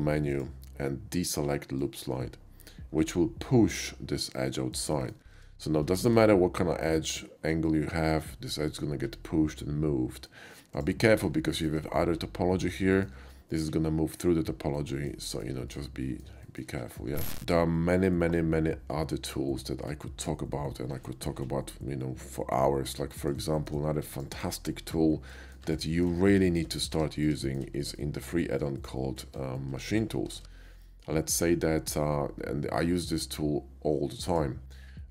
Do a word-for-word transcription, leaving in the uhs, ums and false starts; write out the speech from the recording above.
menu and deselect loop slide, which will push this edge outside. So now it doesn't matter what kind of edge angle you have, this edge is going to get pushed and moved. Now be careful, because you have other topology here. This is going to move through the topology, so you know, just be be careful. Yeah, there are many many many other tools that I could talk about, and I could talk about, you know, for hours. Like for example, another fantastic tool that you really need to start using is in the free add-on called um, Machine Tools. Let's say that, uh, and I use this tool all the time.